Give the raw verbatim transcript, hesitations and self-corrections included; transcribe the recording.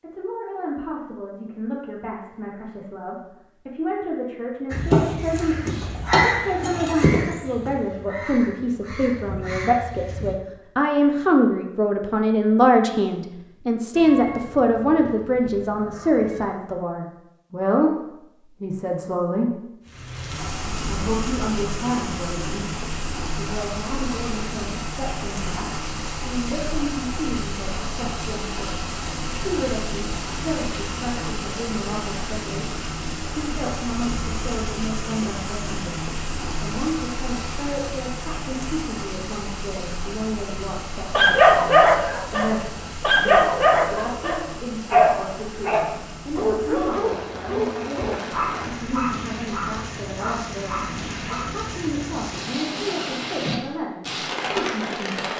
It's a more ill impossible as you can look your best, my precious love. If you enter the church and appear to say some, just say some of them capital beggars what pins a piece of paper on their waistcoats with "I am hungry" wrote upon it in large hand, and stands at the foot of one of the bridges on the Surrey side of the water. "Well," he said slowly, "I hope you understand what it means, because nowadays it's an accepting fact to listen to feelings of such young girls, who would at least try to practice a game of office beggars, who help amongst the stores that make them their husbands, and want to transfer it to a captain superboy one of their loyal watch that Never, never. That is impossible to do. And then come on, child, have a look. If you don't have any basket at all today. The captain himself is going to pay us a fifth of a letter. This much more.